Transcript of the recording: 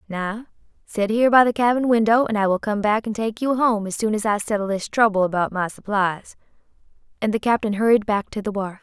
Now, sit here by the cabin window, and I will come back and take you home as soon as I settle this trouble about my supplies." And the captain hurried back to the wharf.